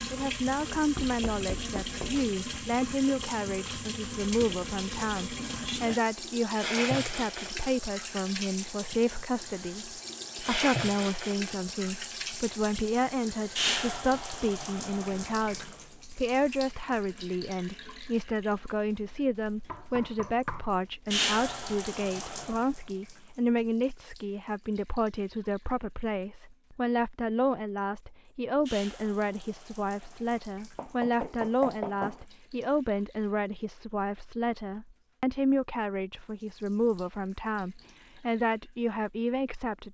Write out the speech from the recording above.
It has now come to my knowledge that you lent him your carriage for his removal from town, and that you have even accepted papers from him for safe custody." A shopman was saying something, but when Pierre entered he stopped speaking and went out. Pierre dressed hurriedly and, instead of going to see them, went to the back porch and out through the gate. Vronsky and Magnitsky had been deported to their proper place. When left alone at last, he opened and read his wife's letter. "Lend him your carriage for his removal from town, and that you have even accepted